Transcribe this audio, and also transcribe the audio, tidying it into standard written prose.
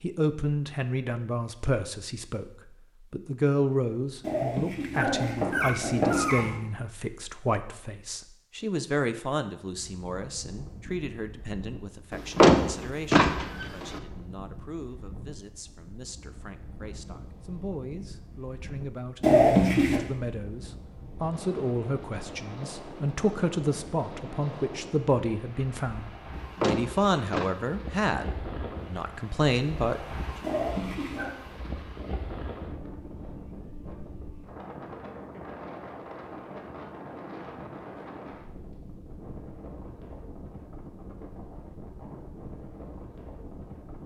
He opened Henry Dunbar's purse as he spoke, but the girl rose and looked at him with icy disdain in her fixed white face. She was very fond of Lucy Morris and treated her dependent with affection and consideration, but she did not approve of visits from Mr. Frank Greystock. Some boys, loitering about into the meadows, answered all her questions and took her to the spot upon which the body had been found. Lady Fawn, however, had not complained, but